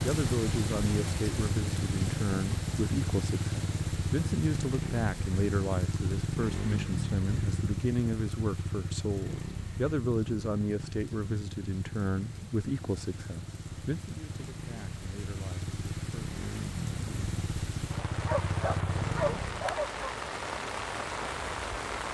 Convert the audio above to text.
The other villages on the estate were visited in turn with equal success. Vincent used to look back in later life to this first mission sermon as the beginning of his work for souls. The other villages on the estate were visited in turn with equal success. Vincent used to look back in later life to this first mission.